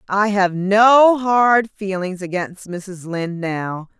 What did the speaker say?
I have no hard feelings against Mrs. Lynde now.